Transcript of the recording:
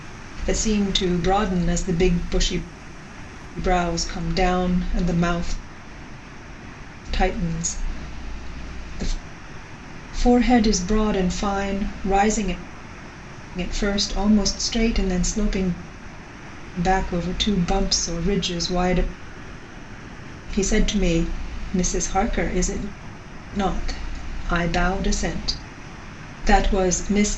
It seemed to broaden as the big bushy brows come down and the mouth tightens. The forehead is broad and fine, rising at first almost straight and then sloping back over 2 bumps or ridges wide. He said to me, "Mrs. Harker, is it not?" I bowed assent. That was Miss